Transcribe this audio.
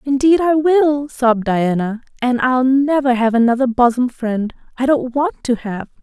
"Indeed I will," sobbed Diana, "and I'll never have another bosom friend. I don't want to have."